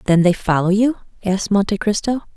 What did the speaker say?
Then they follow you? Asked Monte Cristo.